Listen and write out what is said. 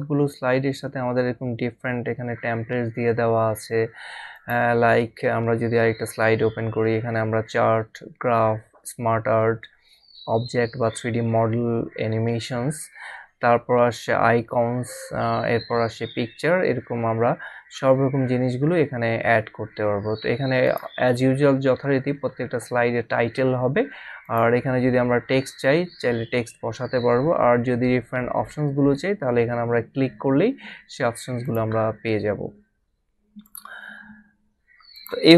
গুলো স্লাইডের সাথে আমাদের এরকম ডিফারেন্ট এখানে টেমপ্লেটস দিয়ে দেওয়া আছে। লাইক আমরা যদি আরেকটা স্লাইড ওপেন করি, এখানে আমরা chart, graph, smart art, object বা 3D মডেল, অ্যানিমেশনস, তারপর আসে আইকনস, এরপর আসে পিকচার, এরকম আমরা সব রকম জিনিসগুলো এখানে অ্যাড করতে পারবো। তো এখানে অ্যাজ ইউজুয়াল যথারীতি প্রত্যেকটা স্লাইডে টাইটেল হবে, আর এখানে যদি আমরা টেক্সট চাইলে টেক্সট বসাতে পারবো, আর যদি ডিফারেন্ট অপশনসগুলো চাই তাহলে এখানে আমরা ক্লিক করলেই সেই অপশনসগুলো আমরা পেয়ে যাব। তো এই